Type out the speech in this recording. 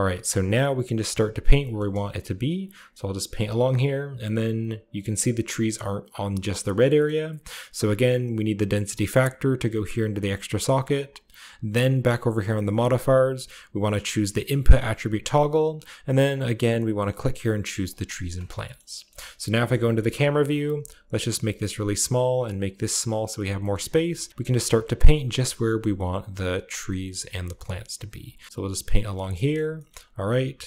All right, so now we can just start to paint where we want it to be. So I'll just paint along here, and then you can see the trees aren't on just the red area. So again, we need the density factor to go here into the extra socket. Then back over here on the modifiers, we want to choose the input attribute toggle. And then again, we want to click here and choose the trees and plants. So now if I go into the camera view, let's just make this really small and make this small so we have more space. We can just start to paint just where we want the trees and the plants to be. So we'll just paint along here. All right.